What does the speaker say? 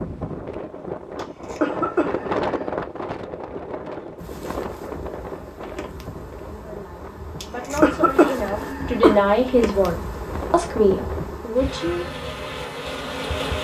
But not sorry enough to deny his word. Ask me, would you?